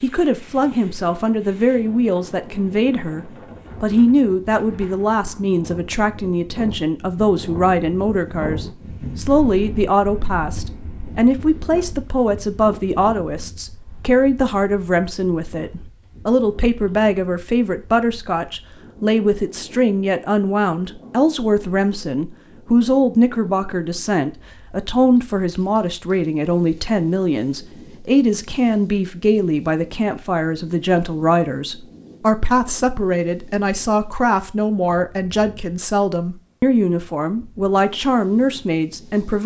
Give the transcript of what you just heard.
He could have flung himself under the very wheels that conveyed her, but he knew that would be the last means of attracting the attention of those who ride in motor cars. Slowly the auto passed, and if we placed the poets above the autoists, carried the heart of Remsen with it. A little paper bag of her favorite butterscotch lay with its string yet unwound. Ellsworth Remsen, whose old Knickerbocker descent atoned for his modest rating at only 10 millions, ate his canned beef gaily by the campfires of the Gentle Riders. Our paths separated, and I saw Kraft no more and Judkins seldom. In your uniform will lie charmed nursemaids and